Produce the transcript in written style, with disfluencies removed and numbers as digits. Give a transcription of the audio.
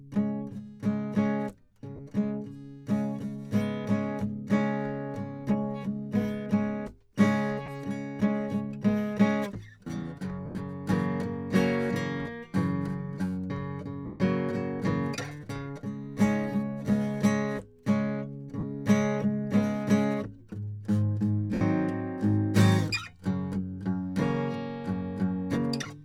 (no speech)